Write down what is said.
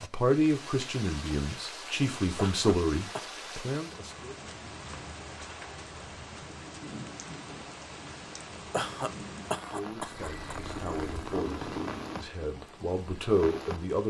A party of Christian Indians, chiefly from Sillery, planned a split. Head, while Buteau and the other